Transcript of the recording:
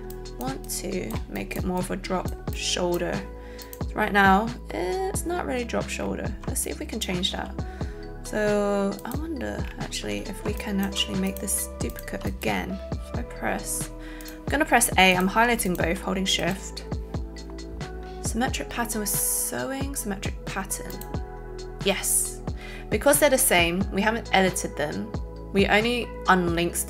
want to make it more of a drop shoulder. Right now, it's not really drop shoulder. Let's see if we can change that. So I wonder actually if we can actually make this duplicate again. If I press, I'm gonna press A, I'm highlighting both, holding shift. Symmetric pattern with sewing, symmetric pattern. Yes, because they're the same, we haven't edited them. We only unlinked